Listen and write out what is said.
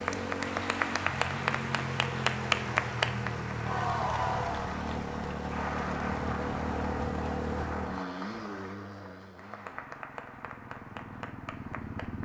(no speech)